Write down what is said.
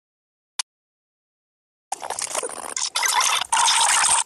(no speech)